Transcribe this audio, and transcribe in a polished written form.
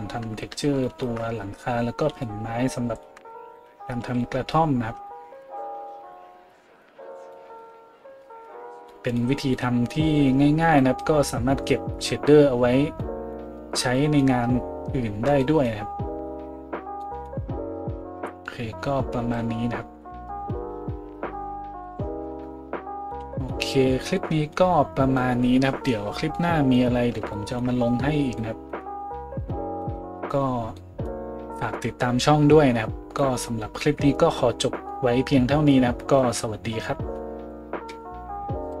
ทำเท็กเจอร์ตัวหลังคาแล้วก็แผ่นไม้สำหรับการทำกระท่อมนะครับเป็นวิธีทำที่ง่ายๆนะครับก็สามารถเก็บเชดเดอร์เอาไว้ใช้ในงานอื่นได้ด้วยนะครับโอเคก็ประมาณนี้นะครับโอเคคลิปนี้ก็ประมาณนี้นะครับเดี๋ยวคลิปหน้ามีอะไรเดี๋ยวผมจะมาลงให้อีกนะครับก็ฝากติดตามช่องด้วยนะครับก็สำหรับคลิปนี้ก็ขอจบไว้เพียงเท่านี้นะครับก็สวัสดีครับ